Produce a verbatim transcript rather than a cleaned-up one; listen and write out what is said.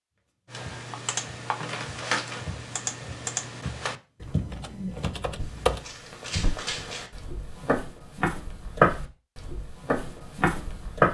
(no speech)